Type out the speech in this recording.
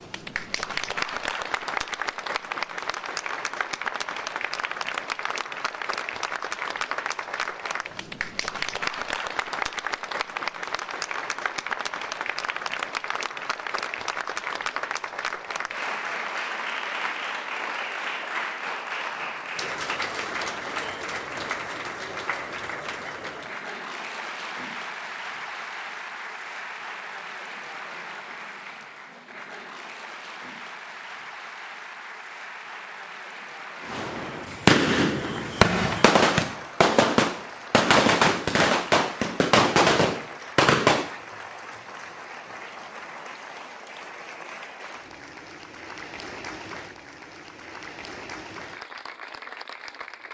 (no speech)